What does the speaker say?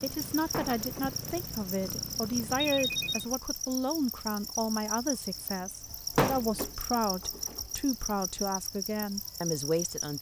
It is not that I did not think of it, or desire it as what could alone crown all my other success, but I was proud, too proud to ask again. Time is wasted on